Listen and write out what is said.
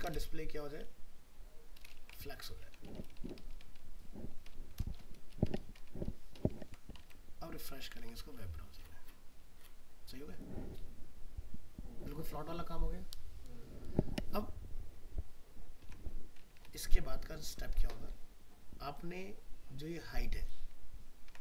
का डिस्प्ले क्या हो जाए, फ्लैक्स हो जाए। अब रिफ्रेश करेंगे इसको वेब ब्राउज़र में, सही हो गया, बिल्कुल फ्लॉट वाला काम हो गया। अब इसके बाद का स्टेप क्या होगा, आपने जो ये हाइट है